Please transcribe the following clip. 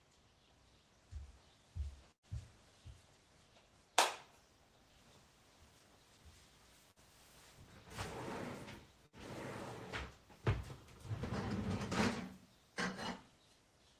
(no speech)